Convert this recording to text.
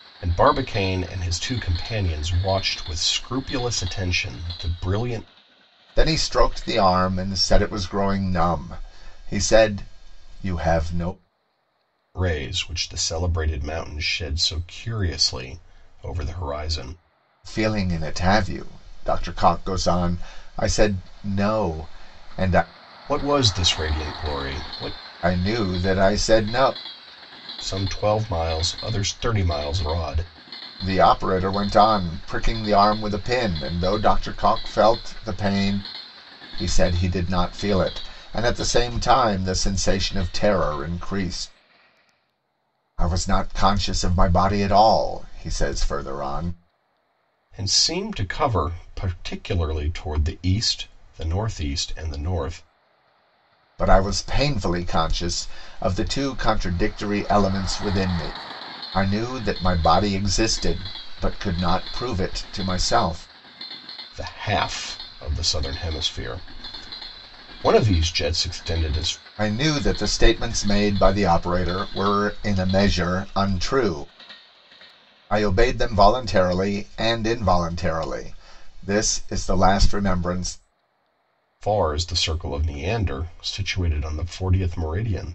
and Barbicane and his two companions watched with scrupulous attention the brilliant. Then he stroked the arm and said it was growing numb. He said, "You have no rays which the celebrated mountains shed so curiously over the horizon." "Feeling in it, have you?" Dr. Cocke goes on. I said, "No," and "What was this radiant glory? What?" I knew that I said no. "Some 12 miles, others 30 miles broad." The operator went on, pricking the arm with a pin, and though Dr. Cocke felt the pain, he said he did not feel it, and at the same time the sensation of terror increased. "I was not conscious of my body at all," he says further on, "and seemed to cover particularly toward the east, the northeast, and the north. But I was painfully conscious of the two contradictory elements within me. I knew that my body existed, but could not prove it to myself." The half of the southern hemisphere. One of these jets extended as. I knew that the statements made by the operator were in a measure untrue. I obeyed them voluntarily and involuntarily. This is the last remembrance. Far as the circle of Neander, situated on the 40th meridian.